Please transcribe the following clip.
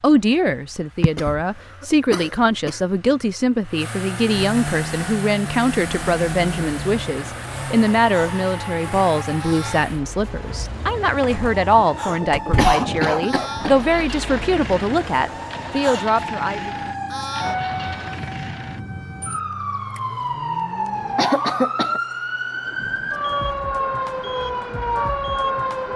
"Oh dear," said Theodora, secretly conscious of a guilty sympathy for the giddy young person who ran counter to Brother Benjamin's wishes in the matter of military balls and blue satin slippers. "I'm not really hurt at all," Thorndyke replied cheerily, "though very disreputable to look at." Theo dropped her ivory...